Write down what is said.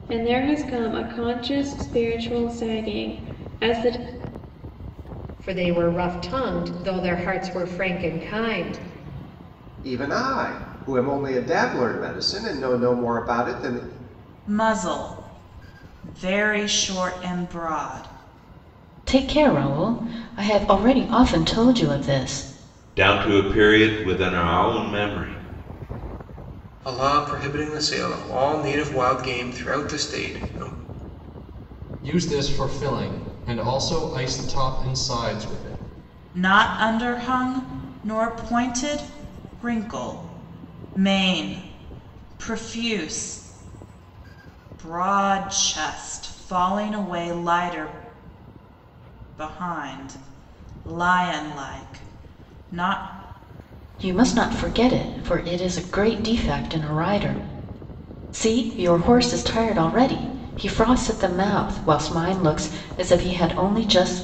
and there has come a conscious spiritual sagging, for they were rough-tongued, though their hearts were frank and kind. Even I, who am only a dabbler in medicine and know no more about it than... Muzzle, very short and broad. Take care, Raoul. I have already often told you of this. Down to a period within our own memory. A law prohibiting the sale of all native wild game throughout the state. Use this for filling, and also ice the top and sides with it. Not underhung, nor pointed, wrinkle. Mane, profuse. Broad chest, falling away lighter behind. Lion-like. Not... You must not forget it, for it is a great defect in a rider. See, your horse is tired already. He froths at the mouth, whilst mine looks as if he had only just